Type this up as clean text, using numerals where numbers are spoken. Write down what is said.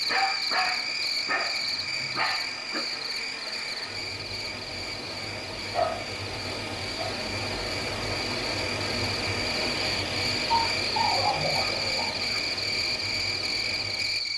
(no speech)